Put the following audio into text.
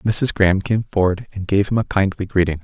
Mrs. Graham came forward and gave him a kindly greeting.